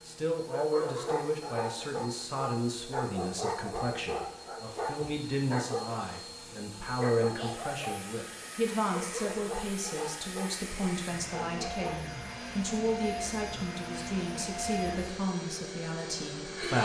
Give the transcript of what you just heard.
Still, all were distinguished by a certain sodden swarthiness of complexion, a filmy dimness of eye, and pallor and compression of lip. He advanced several paces towards the point whence the light came, and to all the excitement of his dream succeeded the calmness of reality.